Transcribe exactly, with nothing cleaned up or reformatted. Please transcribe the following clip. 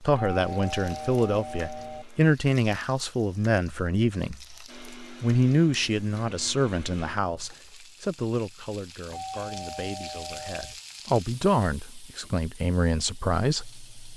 saw her that winter in Philadelphia, entertaining a house full of men for an evening, when he knew she had not a servant in the house, except the little colored girl guarding the babies overhead. "I'll be darned!" exclaimed Amory in surprise.